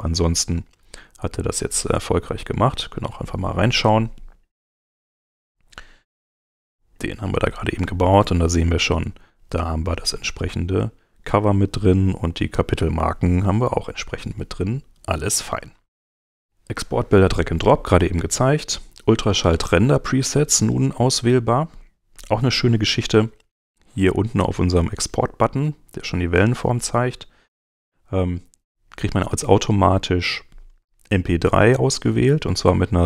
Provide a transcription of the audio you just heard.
Ansonsten hat er das jetzt erfolgreich gemacht. Können auch einfach mal reinschauen. Den haben wir da gerade eben gebaut und da sehen wir schon, da haben wir das entsprechende Cover mit drin und die Kapitelmarken haben wir auch entsprechend mit drin. Alles fein. Exportbilder Drag and Drop, gerade eben gezeigt. Ultraschall-Render-Presets nun auswählbar. Auch eine schöne Geschichte. Hier unten auf unserem Export-Button, der schon die Wellenform zeigt, kriegt man als automatisch MP3 ausgewählt und zwar mit einer